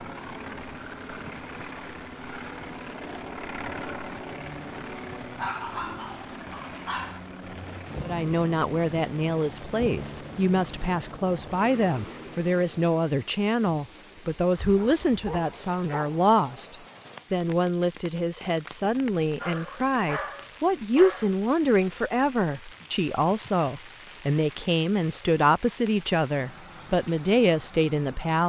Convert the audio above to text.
But I know not where that nail is placed. You must pass close by them, for there is no other channel. But those who listen to that song are lost." Then one lifted his head suddenly and cried, "What use in wandering forever?" She also, and they came and stood opposite each other. But Medea stayed in the palace.